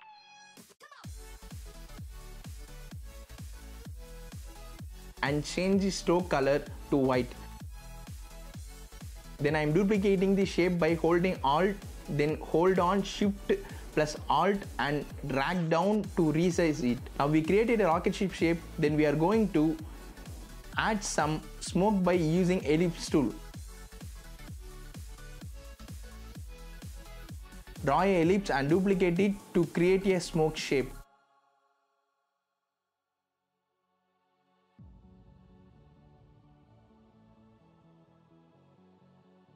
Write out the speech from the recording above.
and change the stroke color to white. Then I am duplicating the shape by holding Alt, then hold on Shift plus Alt and drag down to resize it. Now we created a rocket ship shape, then we are going to add some smoke by using ellipse tool. Draw an ellipse and duplicate it to create a smoke shape.